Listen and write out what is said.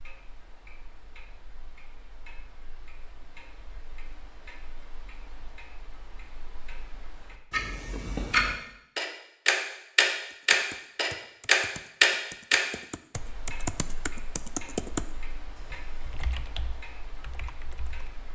(no speech)